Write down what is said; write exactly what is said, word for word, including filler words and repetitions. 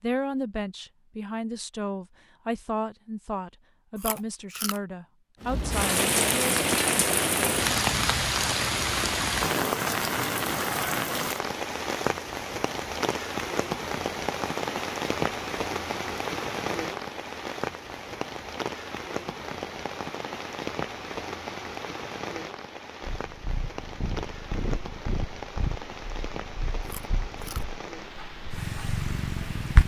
There on the bench behind the stove, I thought and thought about Mister Shimerda. Outside,